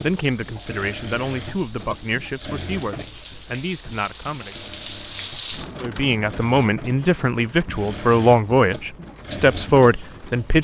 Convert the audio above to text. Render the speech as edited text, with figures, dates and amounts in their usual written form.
Then came the consideration that only 2 of the buccaneer ships were seaworthy, and these could not accommodate them, there being at the moment indifferently victualled for a long voyage. Steps forward, then pitched